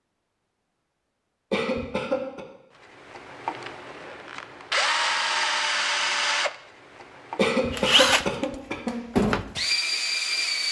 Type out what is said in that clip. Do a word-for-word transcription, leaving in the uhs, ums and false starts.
(no speech)